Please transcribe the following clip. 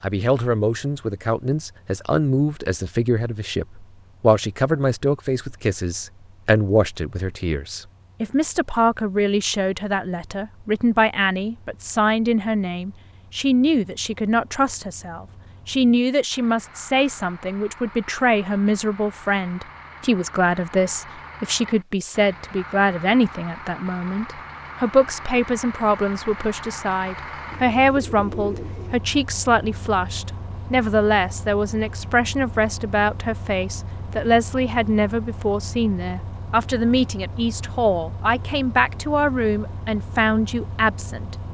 I beheld her emotions with a countenance as unmoved as the figurehead of a ship, while she covered my stoic face with kisses and washed it with her tears. If Mr. Parker really showed her that letter, written by Annie, but signed in her name, she knew that she could not trust herself. She knew that she must say something which would betray her miserable friend. She was glad of this, if she could be said to be glad of anything at that moment. Her books, papers, and problems were pushed aside. Her hair was rumpled, her cheeks slightly flushed. Nevertheless, there was an expression of rest about her face that Leslie had never before seen there. After the meeting at East Hall, I came back to our room and found you absent.